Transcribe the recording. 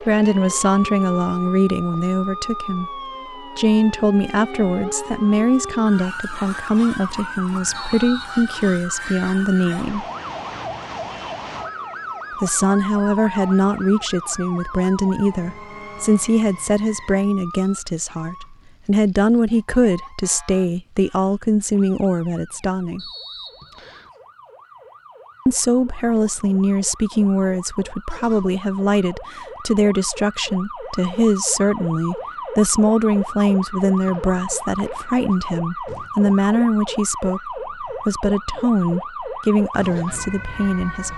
Brandon was sauntering along reading when they overtook him. Jane told me afterwards that Mary's conduct upon coming up to him was pretty and curious beyond the naming. The sun, however, had not reached its noon with Brandon either, since he had set his brain against his heart, and had done what he could to stay the all-consuming orb at its dawning. So perilously near speaking words which would probably have lighted, to their destruction, to his certainly, the smoldering flames within their breasts that had frightened him, and the manner in which he spoke was but a tone giving utterance to the pain in his heart.